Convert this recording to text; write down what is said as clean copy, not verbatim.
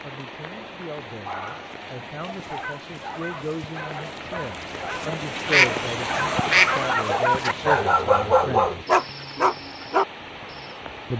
On returning to the albergo, I found the Professor still dozing in his chair, undisturbed by the constant chatter of all the servants and their friends.